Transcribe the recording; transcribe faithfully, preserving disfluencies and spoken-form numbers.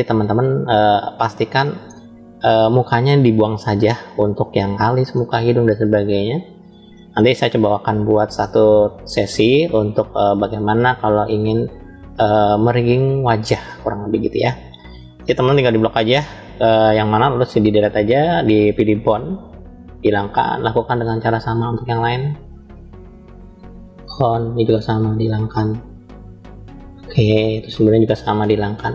teman-teman uh, pastikan uh, mukanya dibuang saja untuk yang alis, muka, hidung dan sebagainya. Nanti saya coba akan buat satu sesi untuk uh, bagaimana kalau ingin uh, merigging wajah, kurang lebih gitu ya. Jadi teman-teman tinggal di blok aja uh, yang mana, lalu di delete aja, di pilih bond, hilangkan, lakukan dengan cara sama untuk yang lain. Bond ini juga sama, dihilangkan. Oke, itu sebenarnya juga sama, dihilangkan.